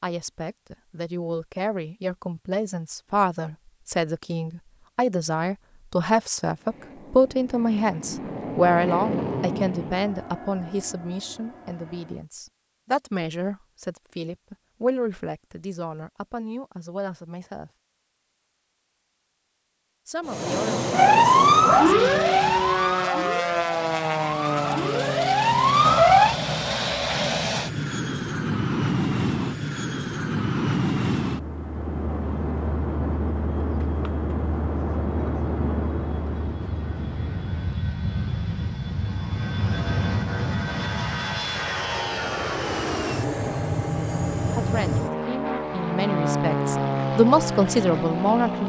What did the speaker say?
"I expect that you will carry your complaisance farther," said the king. "I desire to have Suffolk put into my hands, where alone I can depend upon his submission and obedience." "That measure," said Philip, "will reflect dishonor upon you as well as myself." Some of the other had rendered him, in many respects, the most considerable monarch in